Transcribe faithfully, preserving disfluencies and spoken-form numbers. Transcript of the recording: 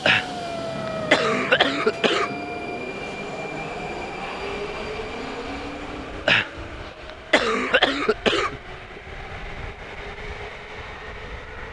(no speech)